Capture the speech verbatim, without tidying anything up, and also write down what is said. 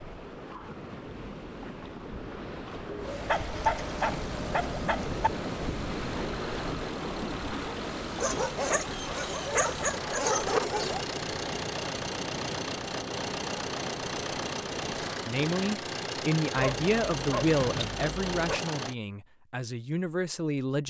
Namely, in the idea of the will of every rational being as a universally legitimate